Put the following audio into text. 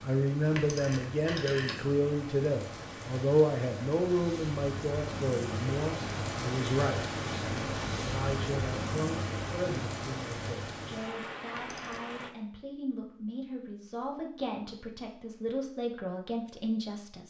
I remember them again very clearly today. Although I had no room in my thoughts for remorse, I was right, and I should have clung firmly to my faith. Jerry's sad eyes and pleading look made her resolve again to protect this little slave girl against injustice.